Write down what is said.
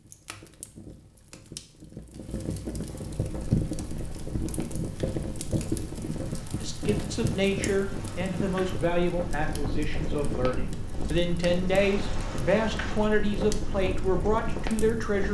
Gifts of nature and the most valuable acquisitions of learning. Within 10 days, vast quantities of plate were brought to their treasure